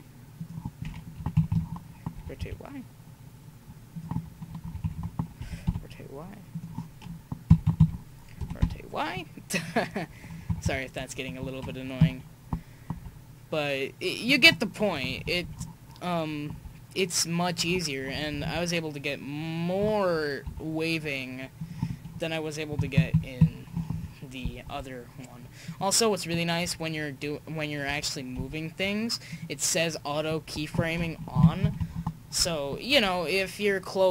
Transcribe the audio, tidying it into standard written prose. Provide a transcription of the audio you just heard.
Rotate Y. Rotate Y. Rotate Y. Sorry if that's getting a little bit annoying. But you get the point. It's much easier, and I was able to get more waving than I was able to get in the other one. Also, what's really nice when you're actually moving things, it says auto keyframing on. So, you know, if you're close